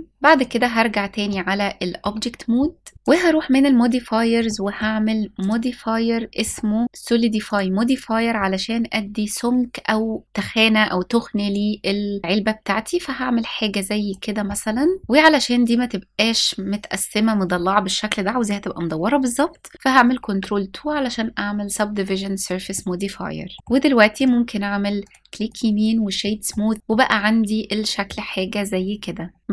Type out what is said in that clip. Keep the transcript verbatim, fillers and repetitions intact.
بعد كده هرجع تاني على الأوبجكت مود وهروح من الموديفايرز وهعمل موديفاير اسمه solidify موديفاير علشان ادي سمك او تخانة او تخنة للعلبة بتاعتي. فهعمل حاجة زي كده مثلا، وعلشان دي ما تبقاش متقسمة مضلعة بالشكل ده، عاوزاها تبقى مدورة بالظبط، فهعمل كنترول اتنين علشان اعمل subdivision surface modifier. ودلوقتي ممكن اعمل كليك يمين وشيد سموث وبقى عندي الشكل حاجة زي كده.